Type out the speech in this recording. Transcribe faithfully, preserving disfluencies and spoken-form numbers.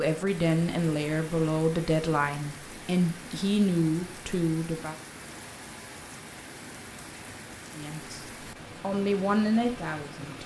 every den and lair below the deadline, and he knew too the back. Yes. Only one in a thousand.